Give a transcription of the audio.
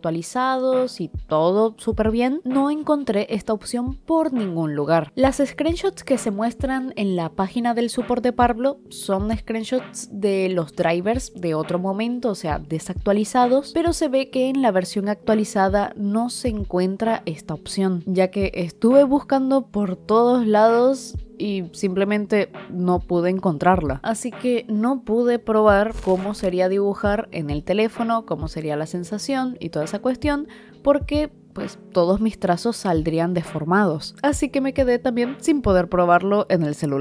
actualizados y todo súper bien, no encontré esta opción por ningún lugar. Las screenshots que se muestran en la página del support de Parvlo son screenshots de los drivers de otro momento, o sea, desactualizados, pero se ve que en la versión actualizada no se encuentra esta opción, ya que estuve buscando por todos lados y simplemente no pude encontrarla. Así que no pude probar cómo sería dibujar en el teléfono, cómo sería la sensación y toda esa cuestión, porque pues todos mis trazos saldrían deformados. Así que me quedé también sin poder probarlo en el celular.